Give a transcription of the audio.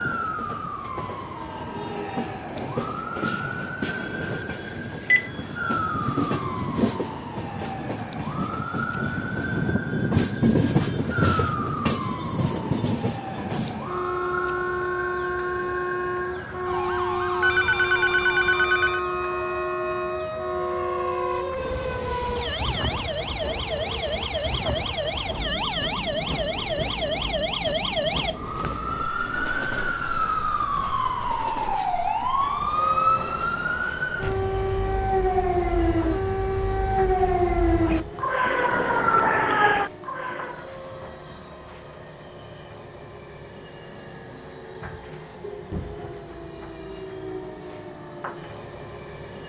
(no speech)